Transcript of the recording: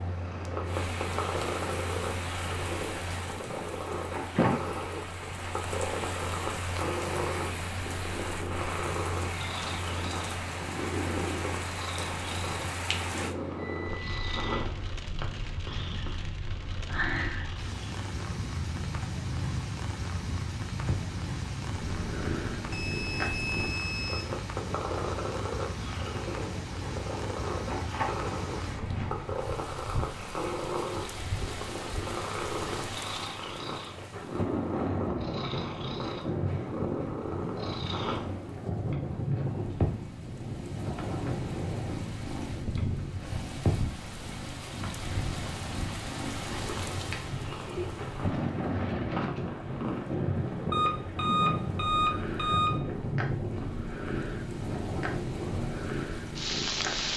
(no speech)